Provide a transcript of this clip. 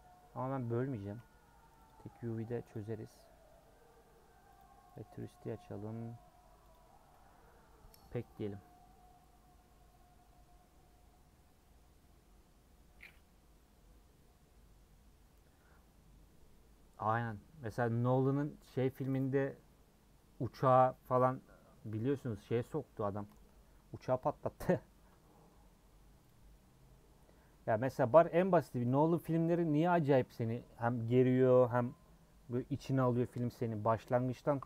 Ama ben bölmeyeceğim. Tek UV'de çözeriz. Ve turisti açalım. Pek diyelim. Aynen. Mesela Nolan'ın filminde uçağı falan biliyorsunuz soktu adam. Uçağı patlattı. Ya mesela en basit bir Nolan filmleri niye acayip seni hem geriyor hem böyle içine alıyor film seni başlangıçtan